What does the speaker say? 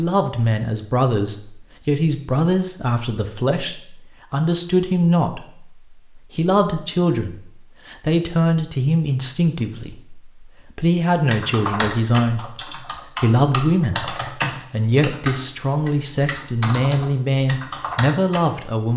loved men as brothers, yet his brothers after the flesh understood him not. He loved children. They turned to him instinctively, but he had no children of his own. He loved women, and yet this strongly sexed and manly man never loved a woman.